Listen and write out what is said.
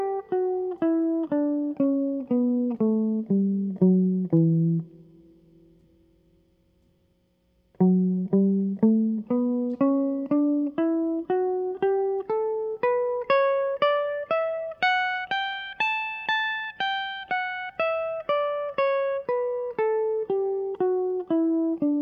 (no speech)